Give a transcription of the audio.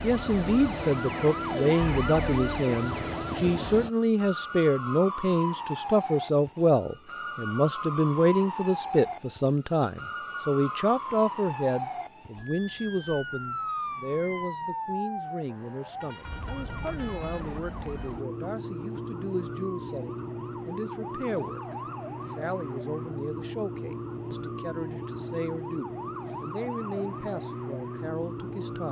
"Yes, indeed," said the cook, laying the duck in his hand. "She certainly has spared no pains to stuff herself well, and must have been waiting for the spit for some time." So he chopped off her head, and when she was opened, there was the Queen's ring in her stomach. I was putting around the work table where Darcy used to do his jewel setting and his repair work. Sally was over near the showcase, Mr. Ketteredge to say or do, and they remained passive while Carol took his time